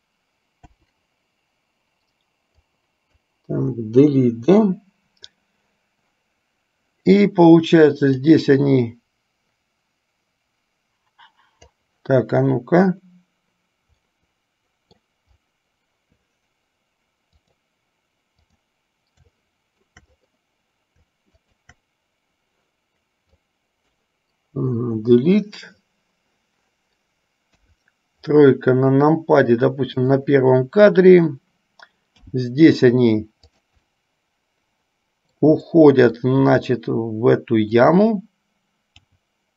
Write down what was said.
Так, delete, да? И получается здесь они... Так, а ну-ка. Delete. Тройка на нампаде, допустим, на первом кадре. Здесь они уходят, значит, в эту яму.